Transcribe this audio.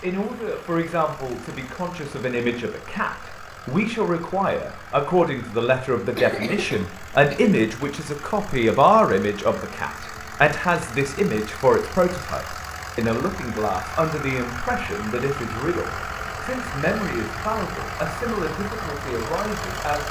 In order, for example, to be conscious of an image of a cat, we shall require, according to the letter of the definition, an image which is a copy of our image of the cat, and has this image for its prototype, in a looking glass under the impression that it is real. Since memory is fallible, a similar difficulty arises as